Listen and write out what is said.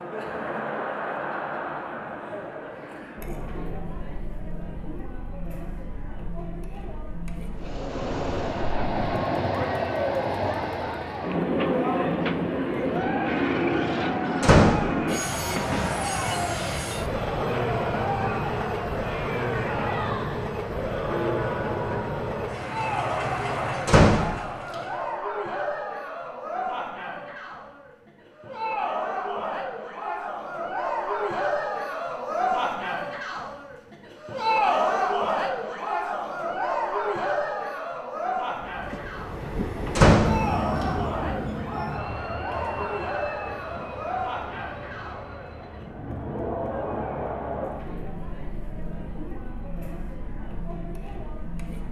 (no speech)